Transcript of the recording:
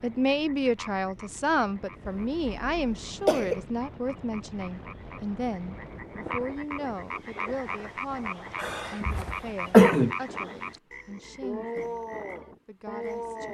It may be a trial to some, but for me, I am sure it is not worth mentioning. And then, before you know, it will be upon me, and will fail utterly and shamefully. The goddess